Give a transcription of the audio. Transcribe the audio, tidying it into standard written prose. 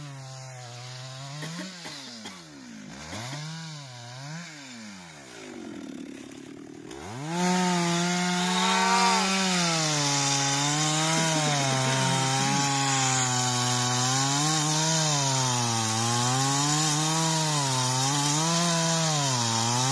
(no speech)